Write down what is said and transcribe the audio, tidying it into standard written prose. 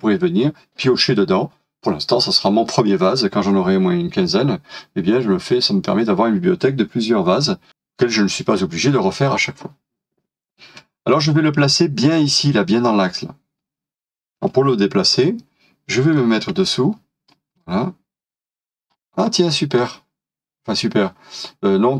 pouvez venir piocher dedans. Pour l'instant, ça sera mon premier vase. Quand j'en aurai au moins une quinzaine, eh bien, je le fais. Ça me permet d'avoir une bibliothèque de plusieurs vases, auxquels je ne suis pas obligé de refaire à chaque fois. Alors, je vais le placer bien ici, là, bien dans l'axe. Pour le déplacer, je vais me mettre dessous. Voilà. Ah, tiens, super. Enfin, super. Non,